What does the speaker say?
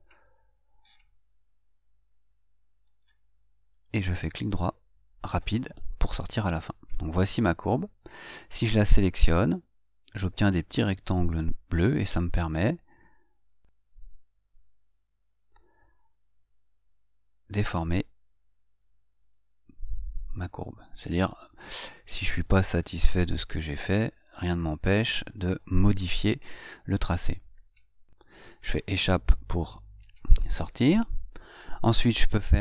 Et je fais clic droit rapide pour sortir à la fin. Donc voici ma courbe. Si je la sélectionne, j'obtiens des petits rectangles bleus et ça me permet de déformer ma courbe. C'est-à-dire, si je suis pas satisfait de ce que j'ai fait, rien ne m'empêche de modifier le tracé. Je fais échappe pour sortir. Ensuite, je peux faire